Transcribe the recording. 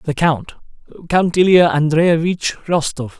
The Count, Count Ilya Andreevich Rostov,